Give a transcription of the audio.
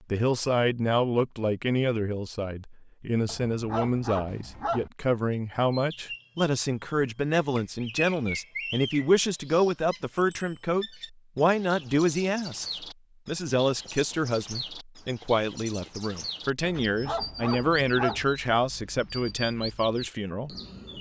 The hillside now looked like any other hillside, innocent as a woman's eyes, yet covering how much? Let us encourage benevolence and gentleness, and if he wishes to go without the fur-trimmed coat, why not do as he asks? Mrs. Ellis kissed her husband and quietly left the room. For 10 years, I never entered a church house except to attend my father's funeral.